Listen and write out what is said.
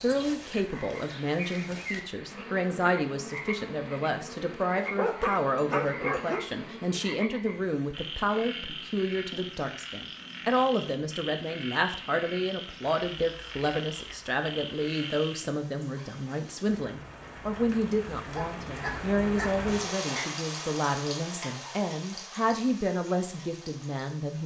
Thoroughly capable of managing her features, her anxiety was sufficient nevertheless to deprive her of power over her complexion, and she entered the room with the pallor peculiar to the dark skin. At all of them Mr. Redmain laughed heartily, and applauded their cleverness extravagantly, though some of them were downright swindling. Or when he did not want him, Mary was always ready to give the latter a lesson; and, had he been a less gifted man than